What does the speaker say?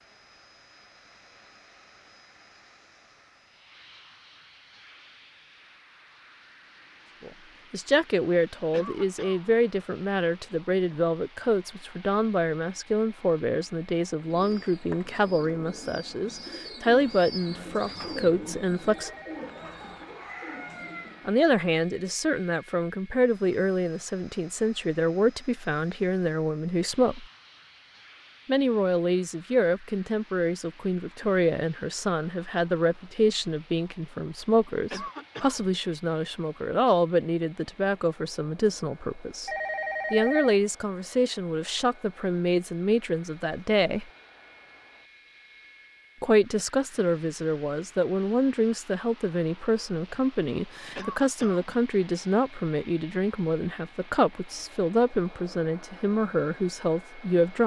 This jacket, we are told, is a very different matter to the braided velvet coats which were donned by our masculine forebears in the days of long drooping cavalry mustaches, tightly buttoned frock coats, and flex. On the other hand, it is certain that from comparatively early in the 17th century there were to be found here and there women who smoked. Many royal ladies of Europe, contemporaries of Queen Victoria and her son, have had the reputation of being confirmed smokers. Possibly she was not a smoker at all, but needed the tobacco for some medicinal purpose. The younger lady's conversation would have shocked the prim maids and matrons of that day. Quite disgusted our visitor was that when one drinks the health of any person in company, the custom of the country does not permit you to drink more than half the cup, which is filled up and presented to him or her whose health you have drunk.